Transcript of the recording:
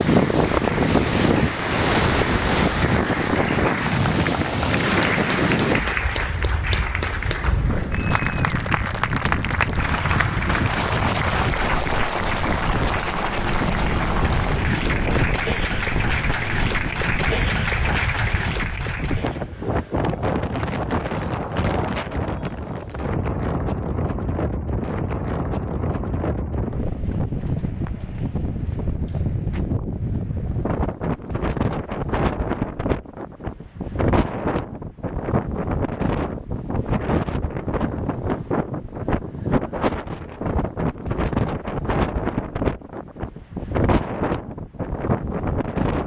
(no speech)